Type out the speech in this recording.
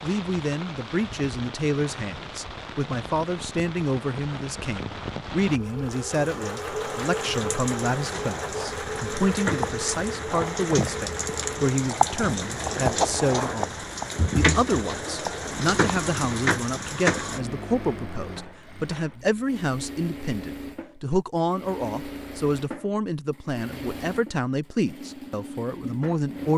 Leave we then the breeches in the tailor's hands, with my father standing over him with his cane, reading him as he sat at work, a lecture upon the lattice clefts, and pointing to the precise part of the waistband where he was determined to have it sewed on. The other was, not to have the houses run up together, as the corporal proposed, but to have every house independent, to hook on or off, so as to form into the plan of whatever town they please, for it with a more than